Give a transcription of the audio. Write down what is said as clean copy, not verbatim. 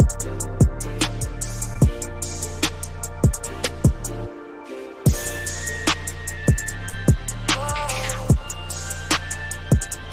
(no speech)